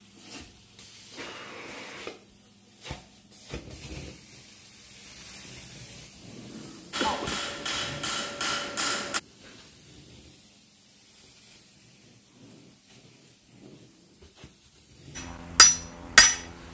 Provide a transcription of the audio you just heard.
(no speech)